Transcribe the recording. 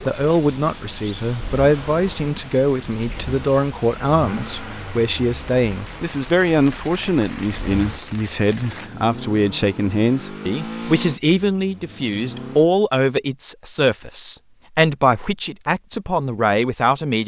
The Earl would not receive her, but I advised him to go with me to the Dorincourt Arms, where she is staying. "This is very unfortunate, Miss Innes," he said, after we had shaken hands. "Which is evenly diffused all over its surface, and by which it acts upon the ray without immediate